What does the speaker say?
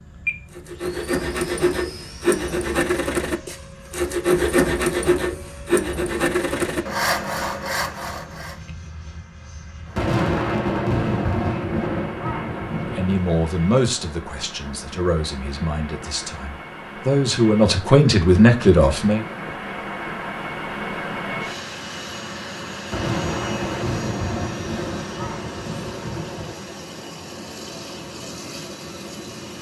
Any more than most of the questions that arose in his mind at this time. Those who were not acquainted with Nekhludoff may...